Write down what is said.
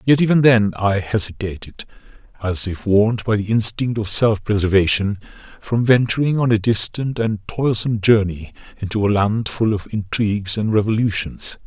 Yet even then I hesitated, as if warned by the instinct of self-preservation, from venturing on a distant and toilsome journey into a land full of intrigues and revolutions.